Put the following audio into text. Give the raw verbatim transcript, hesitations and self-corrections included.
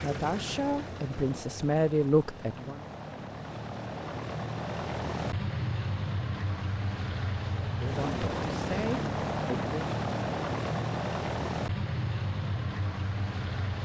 Natasha and Princess Mary looked at one another. They don't know what to say, but they